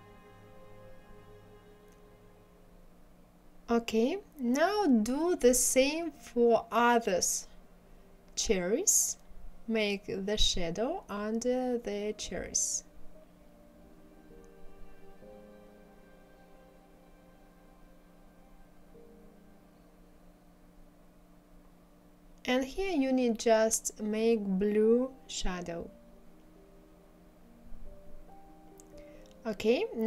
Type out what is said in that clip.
Okay, now do the same for others. Cherries. Make the shadow under the cherries. And here you need just make blue shadow. Okay.